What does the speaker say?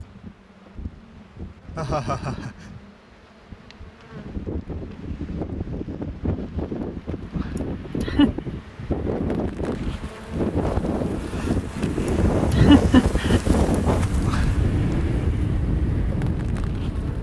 (no speech)